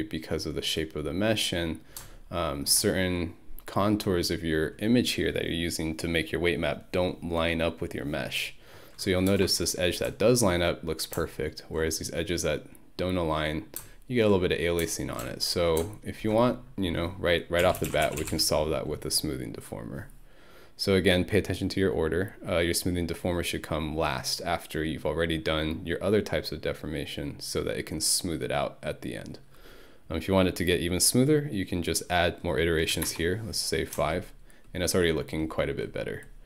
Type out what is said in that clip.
because of the shape of the mesh and certain contours of your image here that you're using to make your weight map don't line up with your mesh. So you'll notice this edge that does line up looks perfect, whereas these edges that don't align, you get a little bit of aliasing on it. So if you want, right off the bat, we can solve that with a smoothing deformer. So again, pay attention to your order. Your smoothing deformer should come last after you've already done your other types of deformation so that it can smooth it out at the end. If you want it to get even smoother, you can just add more iterations here. Let's say 5, and it's already looking quite a bit better.